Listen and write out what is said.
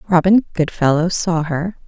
Robin Goodfellow saw her,